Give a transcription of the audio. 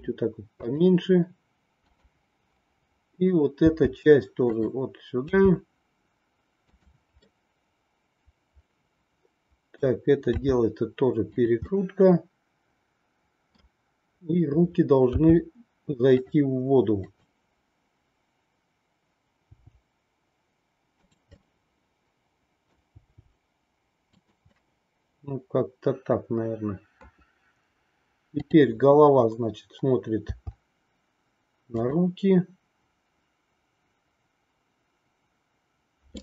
вот так вот поменьше. И вот эта часть тоже вот сюда. Так, это делается тоже перекрутка. И руки должны зайти в воду. Ну, как-то так, наверное. Теперь голова, значит, смотрит на руки.